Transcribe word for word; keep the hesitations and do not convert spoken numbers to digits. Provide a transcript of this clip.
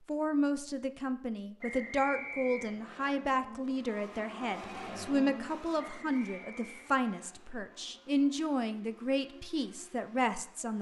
Foremost of the company, with a dark golden, high-backed leader at their head, swim a couple of hundred of the finest perch, enjoying the great peace that rests on the